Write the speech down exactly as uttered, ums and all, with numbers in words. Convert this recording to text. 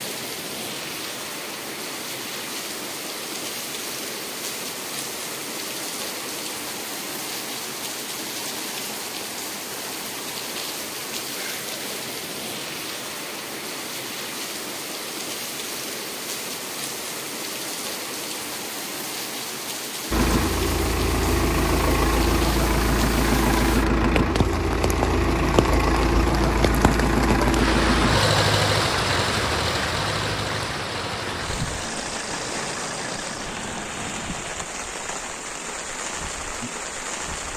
(no speech)